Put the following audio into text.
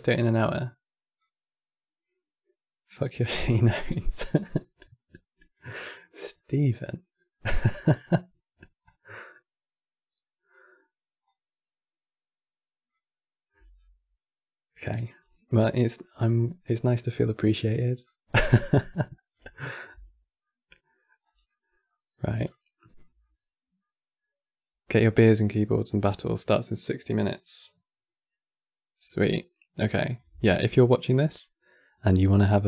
Do it in an hour. Fuck your notes. Stephen. Okay. Well, it's nice to feel appreciated. Right. Get your beers and keyboards and battle starts in 60 minutes. Sweet. Okay. Yeah, if you're watching this and you want to have